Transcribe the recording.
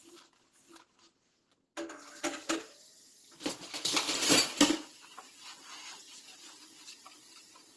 (no speech)